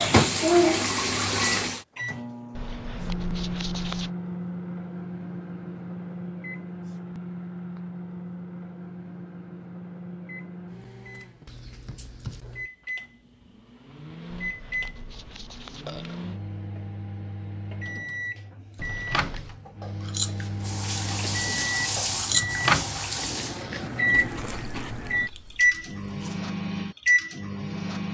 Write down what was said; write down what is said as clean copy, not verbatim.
(no speech)